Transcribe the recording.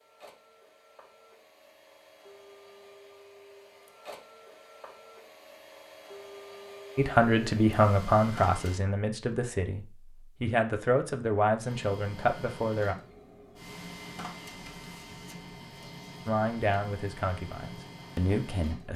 $800 to be hung upon crosses in the midst of the city. He had the throats of their wives and children cut before their eyes, lying down with his concubines. The new king